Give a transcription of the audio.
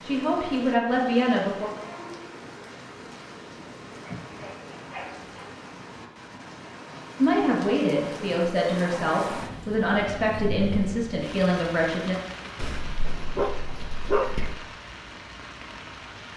She hoped he would have left Vienna before. Might have waited, Theo said to herself, with an unexpected, inconsistent feeling of wretchedness.